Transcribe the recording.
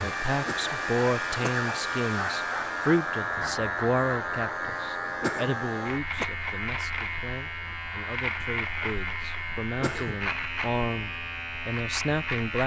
Their packs bore tanned skins, fruit of the saguaro cactus, edible roots of the mescal plant, and other trade goods, for mounted and armed, and their snapping black